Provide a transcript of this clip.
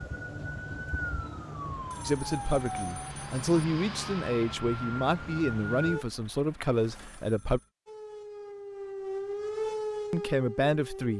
exhibited publicly, until he reached an age where he might be in the running for some sort of colours at a pub. Came a band of 3.